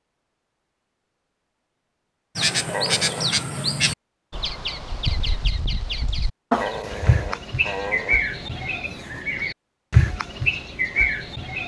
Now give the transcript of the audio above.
(no speech)